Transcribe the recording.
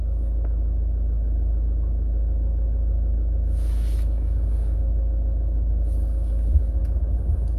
(no speech)